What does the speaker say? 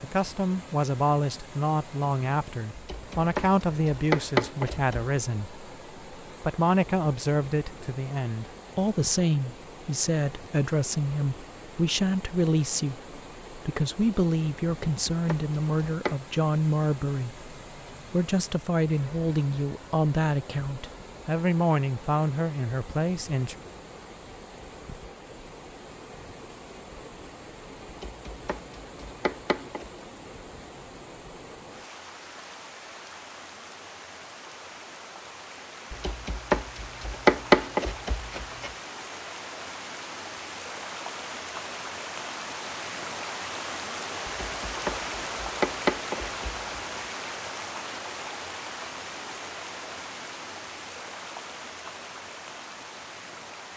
The custom was abolished not long after, on account of the abuses which had arisen. But Monica observed it to the end. "All the same," he said, addressing him, "we shan't release you, because we believe you're concerned in the murder of John Marbury. We're justified in holding you on that account." Every morning found her in her place in